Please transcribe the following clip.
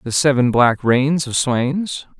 The 7 Black Rains of Swains.